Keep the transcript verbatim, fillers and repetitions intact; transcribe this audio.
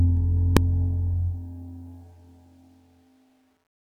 (no speech)